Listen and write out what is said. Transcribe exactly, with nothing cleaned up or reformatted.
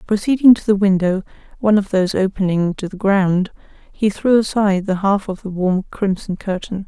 Proceeding to the window, one of those opening to the ground, he threw aside the half of the warm crimson curtain.